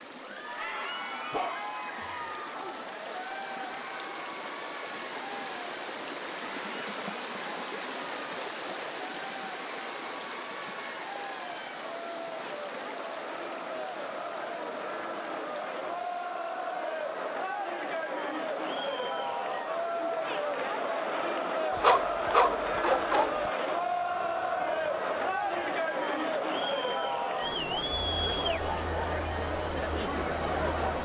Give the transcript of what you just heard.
(no speech)